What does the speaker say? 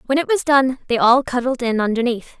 When it was done, they all cuddled in underneath.